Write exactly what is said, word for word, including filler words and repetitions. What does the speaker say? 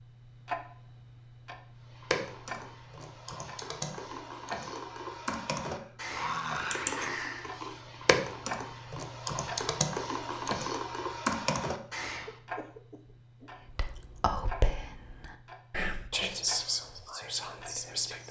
Open. Jesus, so there's respect